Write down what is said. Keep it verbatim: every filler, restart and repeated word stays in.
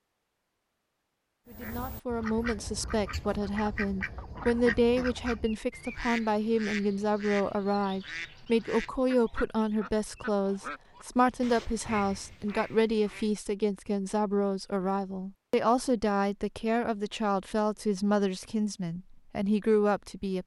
We did not for a moment suspect what had happened. When the day which had been fixed upon by him and Genzaburo arrived, made Okoyo put on her best clothes, smartened up his house, and got ready a feast against Genzaburo's arrival. They also died, the care of the child fell to his mother's kinsman, and he grew up to be a